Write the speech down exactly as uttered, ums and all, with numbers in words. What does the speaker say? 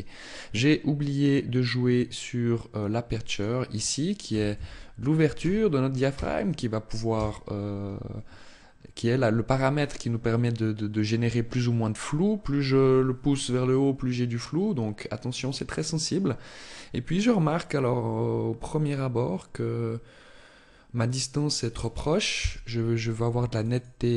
J'ai oublié de jouer sur euh, l'aperture ici, qui est l'ouverture de notre diaphragme, qui va pouvoir, euh, qui est là, le paramètre qui nous permet de, de, de générer plus ou moins de flou. Plus je le pousse vers le haut, plus j'ai du flou. Donc attention, c'est très sensible. Et puis je remarque alors euh, au premier abord que ma distance est trop proche. Je, je vais avoir de la netteté